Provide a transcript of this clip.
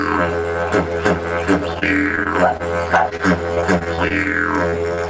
(no speech)